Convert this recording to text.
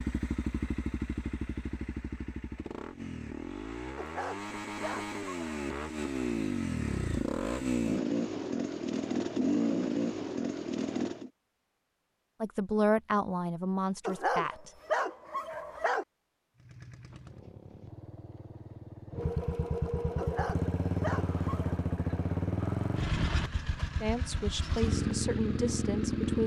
Like the blurred outline of a monstrous bat. Dance which placed a certain distance between